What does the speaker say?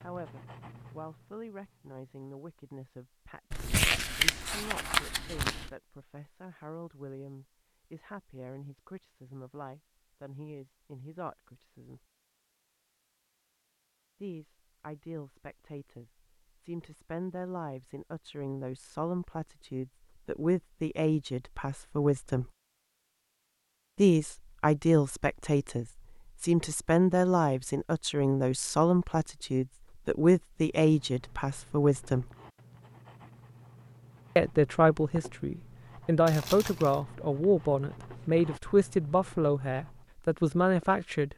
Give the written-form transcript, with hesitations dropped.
However, while fully recognizing the wickedness of Patrick, we cannot but think that Professor Harold Williams is happier in his criticism of life than he is in his art criticism. These ideal spectators seem to spend their lives in uttering those solemn platitudes that with the aged pass for wisdom. These ideal spectators seem to spend their lives in uttering those solemn platitudes that with the aged pass for wisdom. At their tribal history, and I have photographed a war bonnet made of twisted buffalo hair that was manufactured